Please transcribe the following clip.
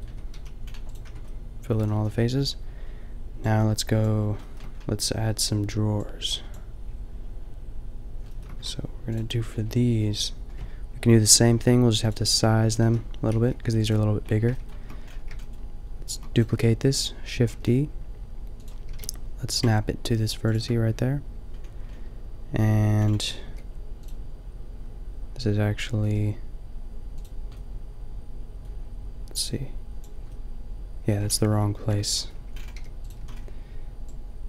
Fill in all the faces. Now let's add some drawers. So we're gonna do for these, we can do the same thing, we'll just have to size them a little bit because these are a little bit bigger. Let's duplicate this, Shift D. Let's snap it to this vertex right there. And this is actually, let's see. Yeah, that's the wrong place.